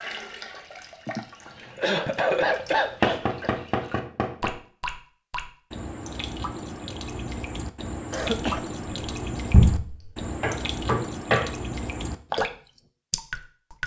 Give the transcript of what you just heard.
(no speech)